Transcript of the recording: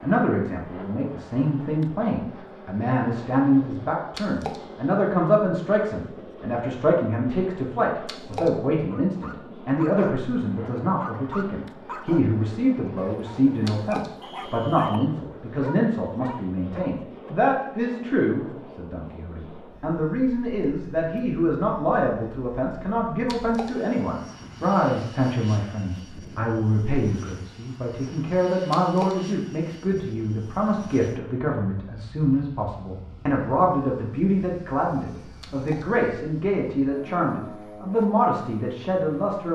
Another example will make the same thing plain. A man is standing with his back turned. Another comes up and strikes him, and after striking him takes to flight, without waiting an instant, and the other pursues him but does not overtake him. He who received the blow received an offense, but not an insult, because an insult must be maintained. That is true, said Don Quixote, and the reason is that he who is not liable to offense cannot give offense to anyone. Rise, Sancho, my friend. I will repay you courtesy by taking care that my lord the Duke makes good to you the promised gift of the government as soon as possible, and have robbed it of the beauty that gladdened it, of the grace and gaiety that charmed it, of the modesty that shed a lustre